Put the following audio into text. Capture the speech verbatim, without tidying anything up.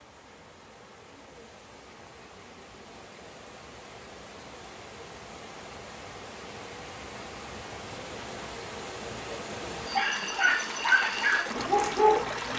(no speech)